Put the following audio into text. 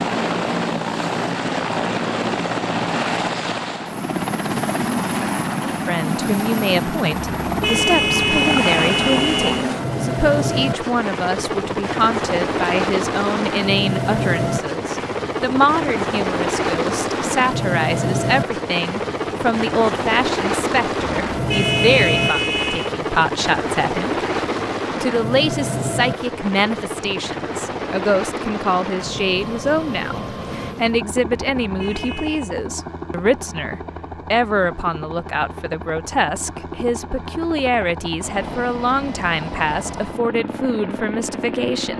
Friend whom you may appoint, the steps preliminary to a meeting. Suppose each one of us were to be haunted by his own inane utterances. The modern humorous ghost satirizes everything from the old-fashioned spectre, he's very fond of taking pot shots at him, to the latest psychic manifestations. A ghost can call his shade his own now, and exhibit any mood he pleases. Ritzner, ever upon the lookout for the grotesque, his peculiarities had for a long time past afforded food for mystification.